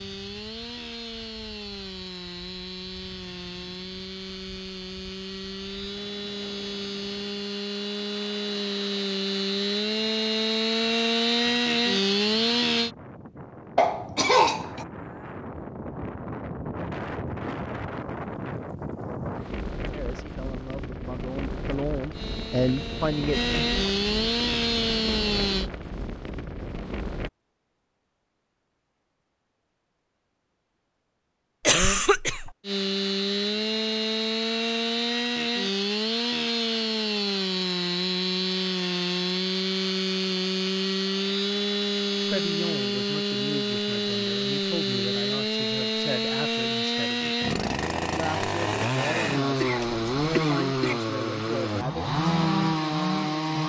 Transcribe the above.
And finding it.